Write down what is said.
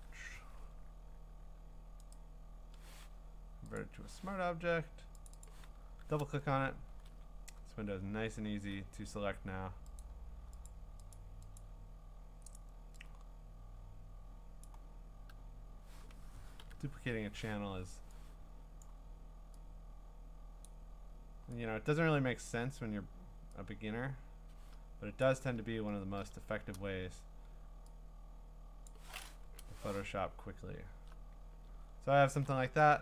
Convert it to a smart object. Double click on it. This window is nice and easy to select now. Duplicating a channel is, you know, it doesn't really make sense when you're a beginner, but it does tend to be one of the most effective ways to Photoshop quickly. So I have something like that.